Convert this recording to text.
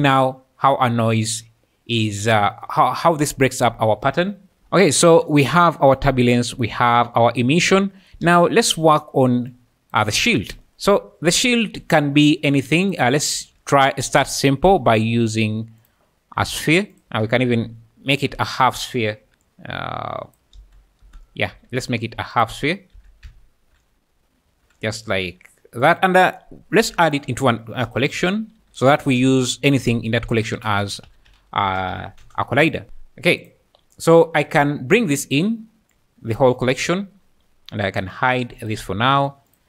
Now, how our noise is, how this breaks up our pattern. Okay, so we have our turbulence, we have our emission. Now let's work on the shield. So the shield can be anything. Let's start simple by using a sphere. We can even make it a half sphere. Yeah, let's make it a half sphere. Just like that. And let's add it into a collection so that we use anything in that collection as a collider. Okay, so I can bring this in, the whole collection, and I can hide this for now.